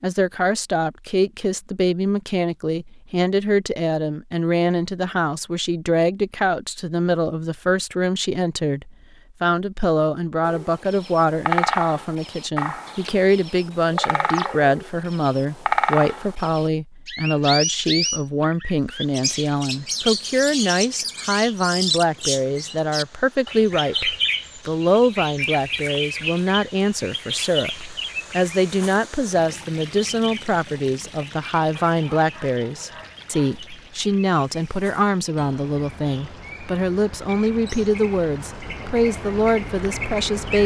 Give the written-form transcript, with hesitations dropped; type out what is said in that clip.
As their car stopped, Kate kissed the baby mechanically, handed her to Adam, and ran into the house, where she dragged a couch to the middle of the first room she entered, found a pillow, and brought a bucket of water and a towel from the kitchen. He carried a big bunch of deep red for her mother, white for Polly, and a large sheaf of warm pink for Nancy Ellen. Procure nice, high-vine blackberries that are perfectly ripe. The low-vine blackberries will not answer for syrup, as they do not possess the medicinal properties of the high-vine blackberries. See, she knelt and put her arms around the little thing, but her lips only repeated the words, "Praise the Lord for this precious baby."